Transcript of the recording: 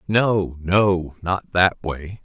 No, no, not that way.